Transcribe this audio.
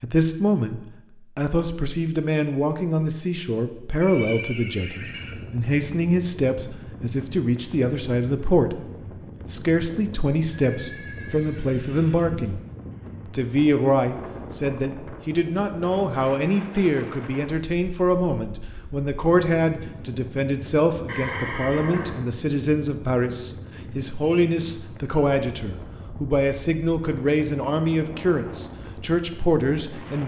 At this moment Athos perceived a man walking on the seashore parallel to the jetty, and hastening his steps as if to reach the other side of the port, scarcely 20 steps from the place of embarking. De Villeroy said that he did not know how any fear could be entertained for a moment when the court had to defend itself against the Parliament and the citizens of Paris, His Holiness the Coadjutor, who by a signal could raise an army of curates, church porters, and